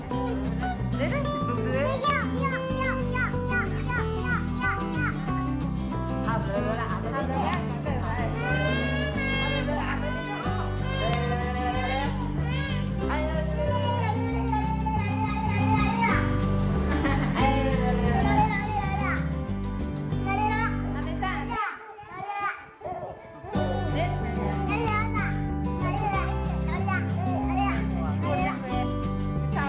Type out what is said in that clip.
(no speech)